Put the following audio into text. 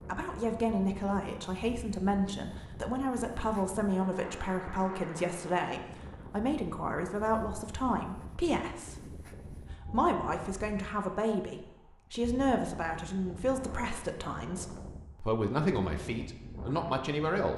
About Yevgeny Nikolaevich, I hasten to mention that when I was at Pavel Semyonovich Perepalkin's yesterday, I made inquiries without loss of time. P.S. My wife is going to have a baby. She is nervous about it and feels depressed at times. Well, with nothing on my feet, and not much anywhere else.